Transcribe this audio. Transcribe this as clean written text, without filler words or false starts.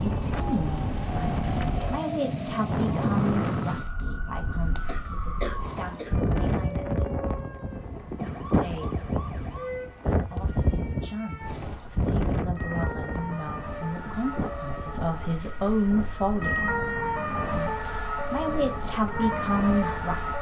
It seems that my wits have become rusty by contact with this ghastly island. Today, I offer you the chance of saving the brother you love from the consequences of his own folly. But my wits have become rusty.